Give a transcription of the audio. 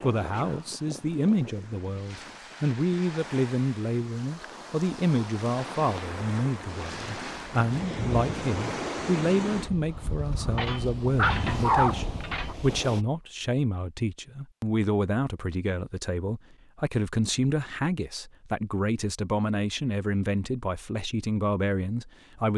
For the house is the image of the world, and we that live and labour in it are the image of our Father who made the world, and, like him, we labour to make for ourselves a worthy habitation, which shall not shame our teacher. With or without a pretty girl at the table, I could have consumed a haggis, that greatest abomination ever invented by flesh-eating barbarians. I was